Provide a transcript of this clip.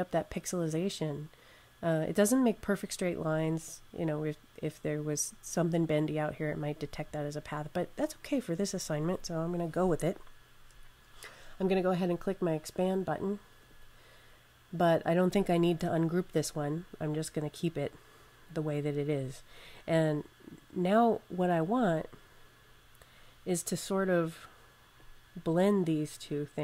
up that pixelization. It doesn't make perfect straight lines. You know, if there was something bendy out here, it might detect that as a path, but that's okay for this assignment, so I'm going to go with it. I'm going to go ahead and click my expand button, but I don't think I need to ungroup this one. I'm just going to keep it the way that it is. And now what I want is to sort of blend these two things.